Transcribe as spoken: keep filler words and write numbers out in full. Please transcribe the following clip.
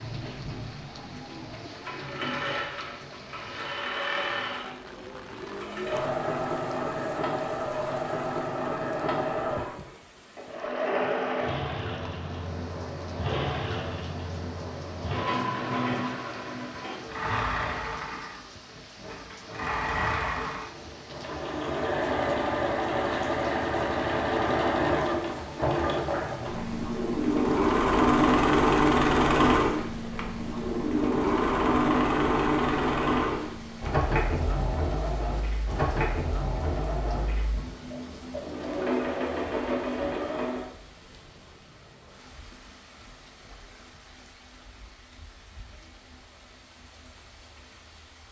(no speech)